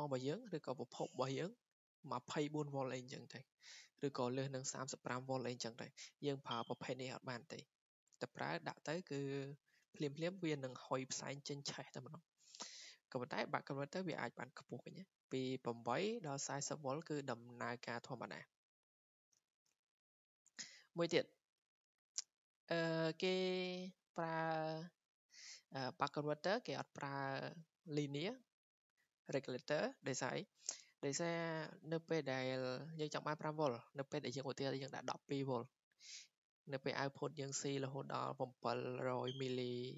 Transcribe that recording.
របស់យើងឬក៏ប្រភពរបស់យើង24 volt អីចឹងទៅឬក៏លើសនឹង35 volt អីចឹងទៅយើងប្រើប្រភេទនេះអត់បានទេតែប្រើដាក់ទៅគឺភ្លាមវានឹងហុយផ្សែងចេញឆេះតែម្ដងក៏ប៉ុន្តែបាក់ converter វាអាចបានខ្ពស់វិញពី8ដល់40 volt គឺដំណើរការធម្មតាមួយទៀតគេប្រើ back converter គេអត់ប្រើ linear regulator ដោយសារនៅពេលដែលយើងចង់បាន5 volt នៅពេលដែលយើងឧទាហរណ៍យើងដាក់12 volt នៅពេល output យើងស៊ីរហូតដល់700 milli